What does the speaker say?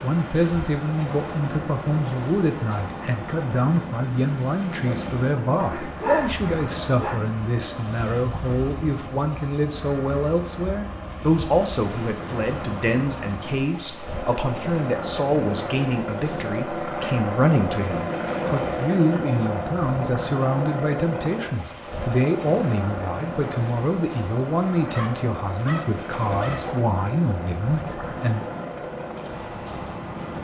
One peasant even got into Pahom's wood at night and cut down 5 young lime trees for their bark. Why should I suffer in this narrow hole if one can live so well elsewhere?" Those also who had fled to dens and caves, upon hearing that Saul was gaining a victory, came running to him. "But you in your towns are surrounded by temptations. Today all may be right, but tomorrow the evil one may tempt your husband with cards, wine, or women, and